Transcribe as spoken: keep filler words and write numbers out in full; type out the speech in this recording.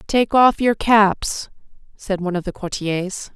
"Take off your caps," said one of the courtiers.